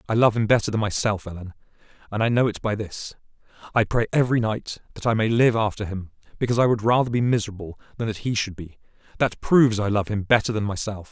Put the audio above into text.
I love him better than myself, Ellen, and I know it's by this. I pray every night that I may live after him, because I would rather be miserable than that he should be. That proves I love him better than myself.